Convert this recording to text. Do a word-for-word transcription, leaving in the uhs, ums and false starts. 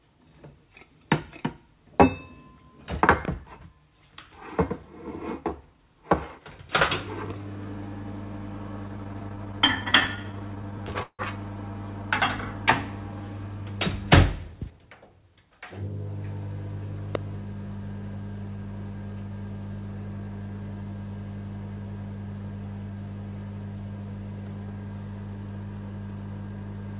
(no speech)